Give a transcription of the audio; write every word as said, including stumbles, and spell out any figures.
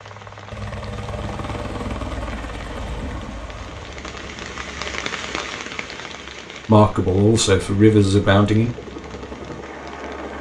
Remarkable also for rivers abounding in